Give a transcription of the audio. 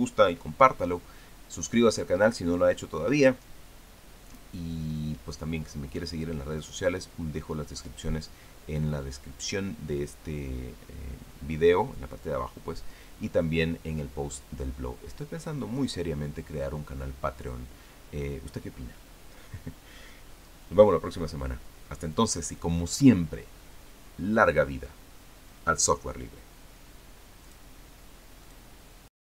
gusta y compártalo. Suscríbase al canal si no lo ha hecho todavía. Y pues también, si me quiere seguir en las redes sociales, dejo las descripciones en la descripción de este video, en la parte de abajo pues, y también en el post del blog. Estoy pensando muy seriamente crear un canal Patreon. ¿Usted qué opina? Nos vemos la próxima semana. Hasta entonces, y como siempre, larga vida al software libre.